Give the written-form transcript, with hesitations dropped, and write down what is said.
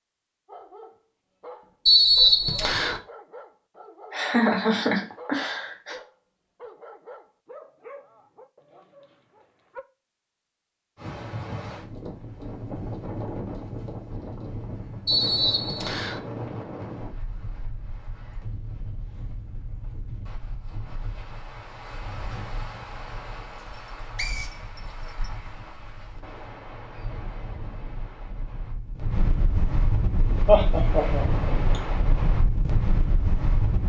(no speech)